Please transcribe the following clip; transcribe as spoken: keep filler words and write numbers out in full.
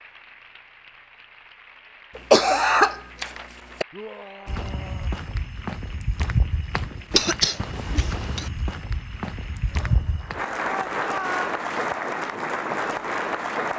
(no speech)